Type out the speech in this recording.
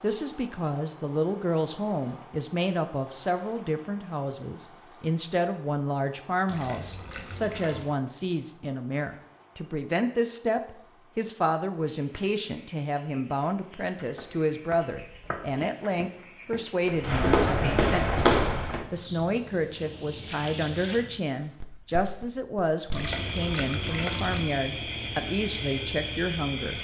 This is because the little girl's home is made up of several different houses instead of one large farmhouse, such as one sees in a mirror. To prevent this step, his father was impatient to have him bound apprentice to his brother, and at length persuaded him to consent. The snowy kerchief was tied under her chin, just as it was when she came in from the farmyard. Not easily check your hunger.